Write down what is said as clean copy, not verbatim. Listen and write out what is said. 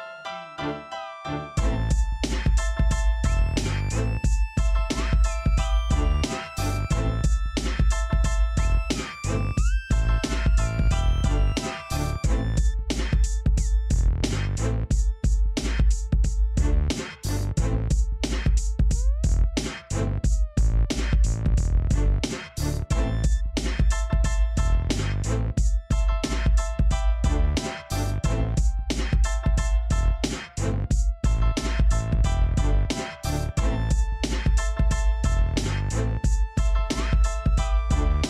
(no speech)